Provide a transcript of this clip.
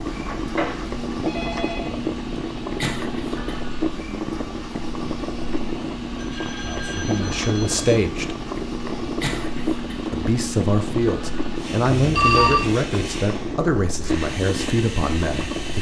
The show was staged. The beasts of our fields, and I learned from their written records that other races of my hares feed upon men,